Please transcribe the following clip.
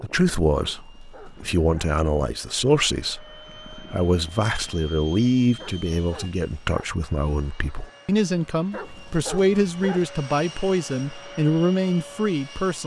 The truth was, if you want to analyse the sources, I was vastly relieved to be able to get in touch with my own people. In his income, persuade his readers to buy poison, and remain free personally.